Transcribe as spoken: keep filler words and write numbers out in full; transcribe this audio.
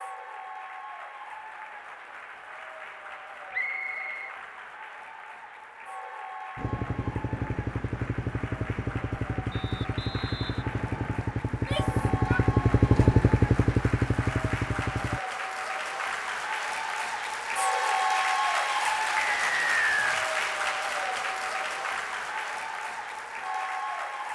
(no speech)